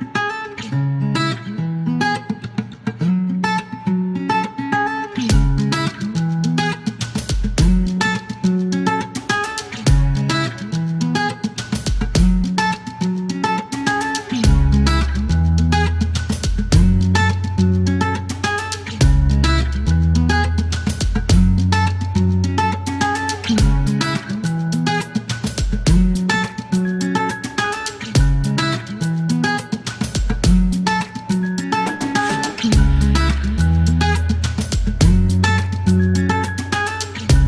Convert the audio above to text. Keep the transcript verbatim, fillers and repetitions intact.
(no speech)